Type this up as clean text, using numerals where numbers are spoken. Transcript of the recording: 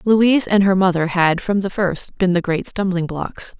Louise and her mother had, from the first, been the great stumbling blocks.